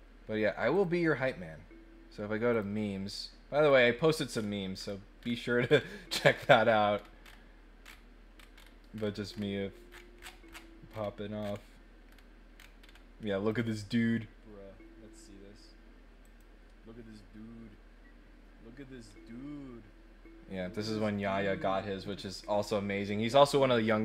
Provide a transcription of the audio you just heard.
But yeah, I will be your hype man. So if I go to memes... By the way, I posted some memes, so be sure to check that out. But just me popping off. Yeah, look at this dude. Bruh, let's see this. Look at this dude. Look at this dude. Yeah, this is when Yaya got his, which is also amazing. He's also one of the young